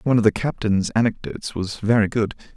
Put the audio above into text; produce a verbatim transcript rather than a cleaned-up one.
One of the captain's anecdotes was very good.